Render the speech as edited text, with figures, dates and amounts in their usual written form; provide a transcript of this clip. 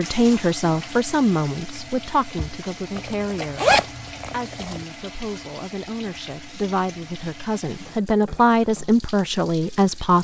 entertained herself for some moments with talking to the little terrier. As to him, the proposal of an ownership divided with her cousin had been applied as impartially as possible.